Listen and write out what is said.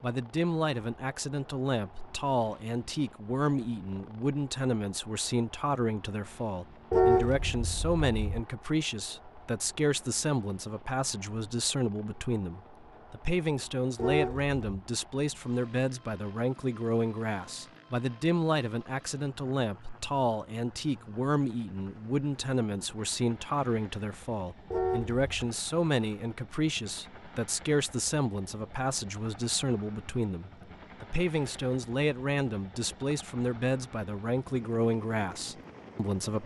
By the dim light of an accidental lamp, tall, antique, worm-eaten wooden tenements were seen tottering to their fall, in directions so many and capricious that scarce the semblance of a passage was discernible between them. The paving stones lay at random, displaced from their beds by the rankly growing grass. By the dim light of an accidental lamp, tall, antique, worm-eaten wooden tenements were seen tottering to their fall, in directions so many and capricious that scarce the semblance of a passage was discernible between them. The paving stones lay at random, displaced from their beds by the rankly growing grass. Semblance of a